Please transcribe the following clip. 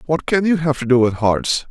What can you have to do with hearts?